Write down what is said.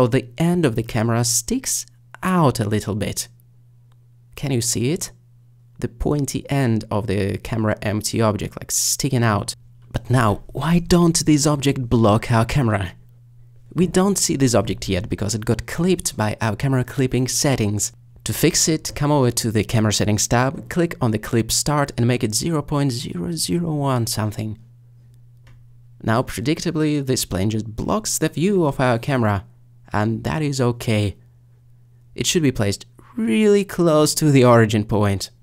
So the end of the camera sticks out a little bit. Can you see it? The pointy end of the camera empty object, like sticking out. But now, why don't this object block our camera? We don't see this object yet because it got clipped by our camera clipping settings. To fix it, come over to the camera settings tab, click on the clip start and make it 0.001 something. Now, predictably, this plane just blocks the view of our camera, and that is okay. It should be placed really close to the origin point.